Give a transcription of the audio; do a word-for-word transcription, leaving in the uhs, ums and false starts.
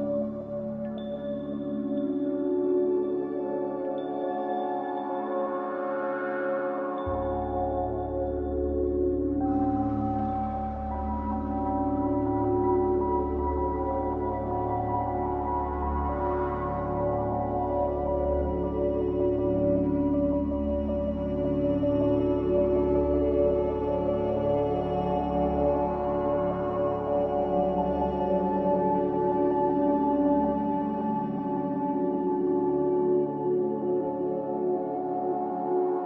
(no speech)